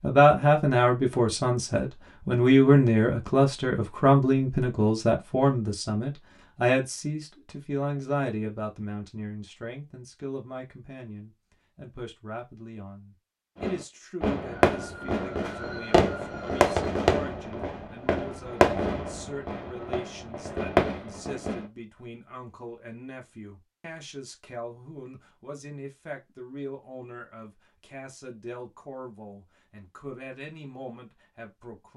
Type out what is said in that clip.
About half an hour before sunset, when we were near a cluster of crumbling pinnacles that formed the summit, I had ceased to feel anxiety about the mountaineering strength and skill of my companion, and pushed rapidly on. It is true that this feeling is only of recent origin, and was of certain relations that existed between uncle and nephew. Cassius Calhoun was in effect the real owner of Casa del Corvo, and could at any moment have proclaimed